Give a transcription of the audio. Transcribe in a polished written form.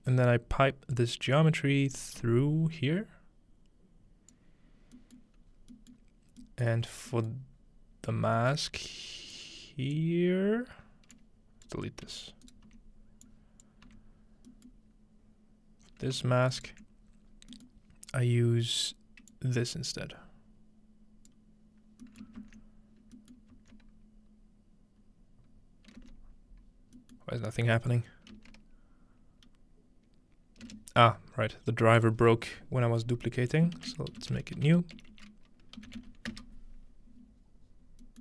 And then I pipe this geometry through here. And for the mask here, delete this. This mask, I use this instead. Why is nothing happening? Ah, right, the driver broke when I was duplicating, so let's make it new.